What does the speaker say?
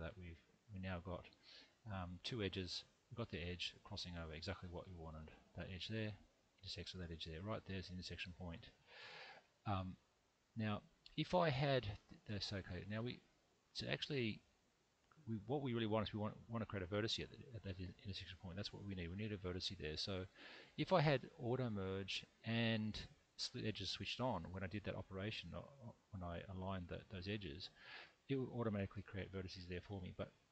that we now got two edges. We've got the edge crossing over exactly what we wanted. That edge there intersects with that edge there. Right there's the intersection point. Now, if I had this, okay, now what we really want is we want to create a vertex at that intersection point. That's what we need. We need a vertex there. So if I had auto merge and split edges switched on when I did that operation, when I aligned those edges, it will automatically create vertices there for me. But